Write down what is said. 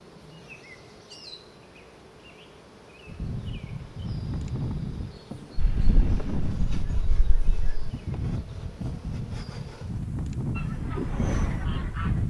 (no speech)